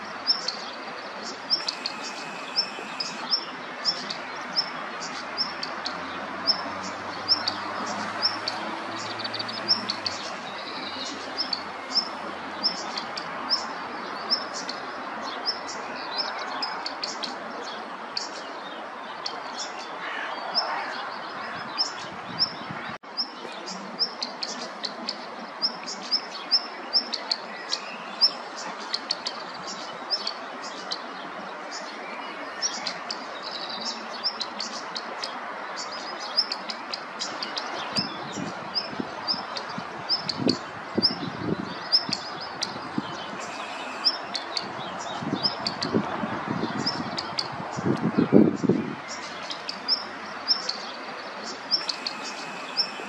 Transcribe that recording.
(no speech)